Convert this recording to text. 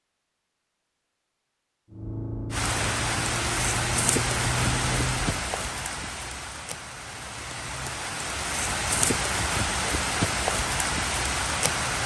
(no speech)